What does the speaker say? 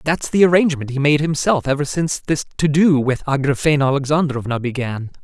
That's the arrangement he made himself ever since this to-do with Agrafena Alexandrovna began.